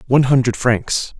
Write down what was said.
100 francs.